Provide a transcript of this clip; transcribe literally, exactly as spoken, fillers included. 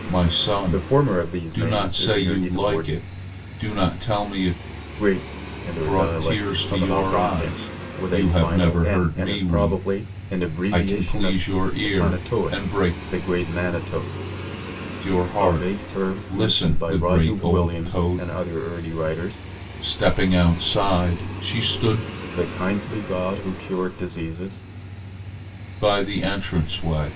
My son, the former of these do not say you like it. Do not tell me it Great. And brought tears to your eyes. You have never heard me probably an abbreviation I can please your ear and break the great Manitou. Your heart. Term Listen, by the Roger great Williams old toad. And other early writers. Stepping outside, she stood. The kindly God who cured diseases. By the entranceway.